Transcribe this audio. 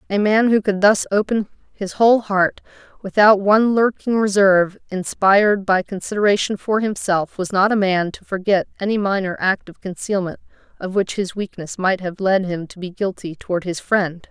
A man who could thus open his whole heart, without one lurking reserve inspired by consideration for himself, was not a man to forget any minor act of concealment of which his weakness might have led him to be guilty toward his friend.